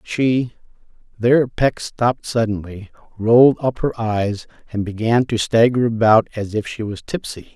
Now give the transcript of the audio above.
There Peck stopped suddenly, rolled up her eyes, and began to stagger about as if she was tipsy.